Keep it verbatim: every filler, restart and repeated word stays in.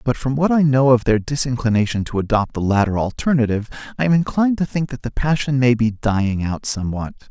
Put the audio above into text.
but from what I know of their disinclination to adopt the latter alternative, I am inclined to think that the passion may be dying out somewhat.